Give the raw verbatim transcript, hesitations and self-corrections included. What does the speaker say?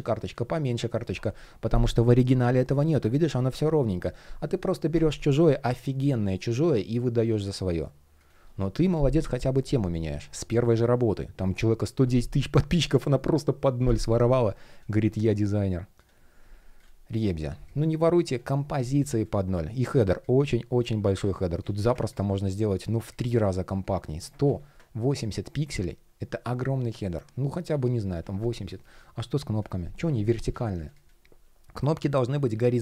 карточка, поменьше карточка, потому что в оригинале этого нету, видишь, оно все ровненько. А ты просто берешь чужое, офигенное чужое и выдаешь за свое. Но ты молодец, хотя бы тему меняешь. С первой же работы. Там у человека сто десять тысяч подписчиков, она просто под ноль своровала. Говорит, я дизайнер. Ребзя. Ну не воруйте композиции под ноль. И хедер. Очень-очень большой хедер. Тут запросто можно сделать, ну, в три раза компактнее. сто восемьдесят пикселей. Это огромный хедер. Ну хотя бы, не знаю, там восемьдесят. А что с кнопками? Чего они вертикальные? Кнопки должны быть горизонтальные.